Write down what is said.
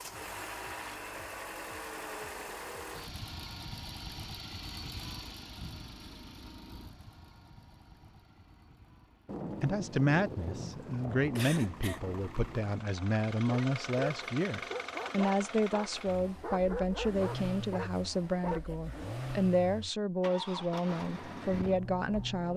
And as to madness, a great many people were put down as mad among us last year. And as they thus rode, by adventure they came to the house of Brandegore. And there Sir Bors was well known, for he had gotten a child